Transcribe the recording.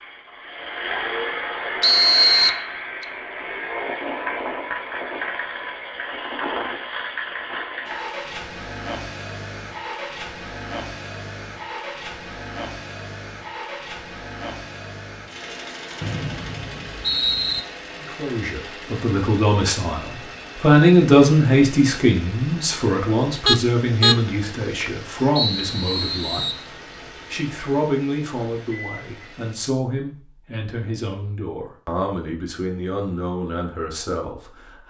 Closure of the little domicile. Planning a dozen hasty schemes for at once preserving him and Eustacia from this mode of life, she throbbingly followed the way, and saw him enter his own door. Harmony between the unknown and herself.